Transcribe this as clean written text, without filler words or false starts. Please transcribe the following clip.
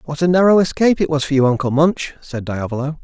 "What a narrow escape it was for you, Uncle Munch," said Diavolo.